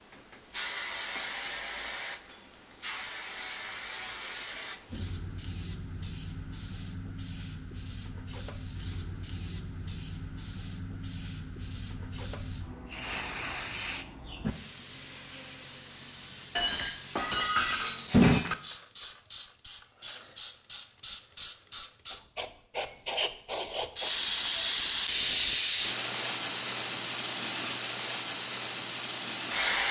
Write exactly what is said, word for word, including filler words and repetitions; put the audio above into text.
(no speech)